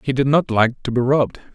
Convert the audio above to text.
He did not like to be robbed.